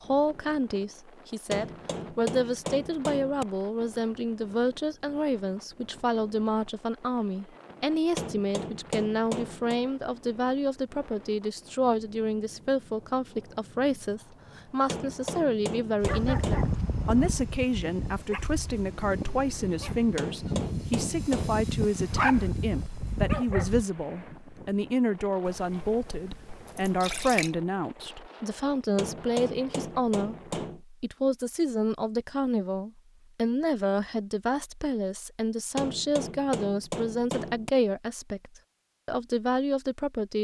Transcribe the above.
Whole counties, he said, were devastated by a rabble resembling the vultures and ravens which follow the march of an army. Any estimate which can now be framed of the value of the property destroyed during this fearful conflict of races must necessarily be very inaccurate. On this occasion, after twisting the card twice in his fingers, he signified to his attendant imp that he was visible, and the inner door was unbolted, and our friend announced. The fountains played in his honor. It was the season of the carnival, and never had the vast palace and the sumptuous gardens presented a gayer aspect. Of the value of the property